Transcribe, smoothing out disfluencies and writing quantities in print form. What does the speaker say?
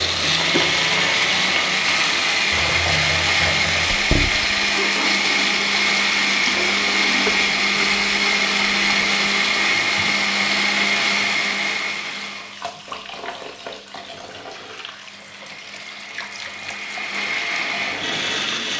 (no speech)